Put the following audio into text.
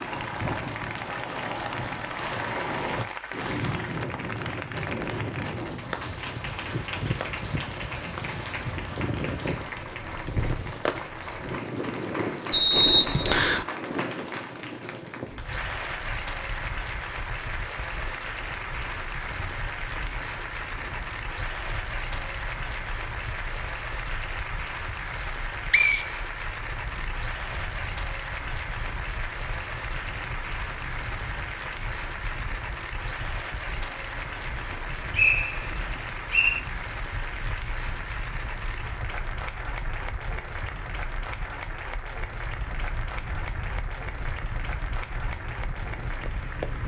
(no speech)